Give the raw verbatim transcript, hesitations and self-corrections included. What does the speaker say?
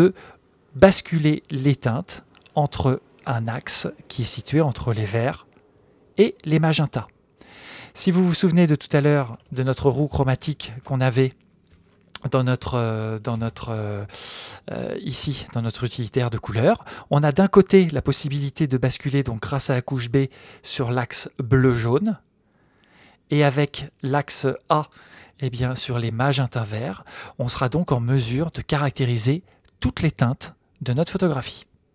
de basculer les teintes entre un axe qui est situé entre les verts et les magentas. Si vous vous souvenez de tout à l'heure de notre roue chromatique qu'on avait dans notre, euh, dans notre euh, euh, ici, dans notre utilitaire de couleur, on a d'un côté la possibilité de basculer donc grâce à la couche B sur l'axe bleu-jaune et avec l'axe A eh bien, sur les magentas verts. On sera donc en mesure de caractériser toutes les teintes de notre photographie.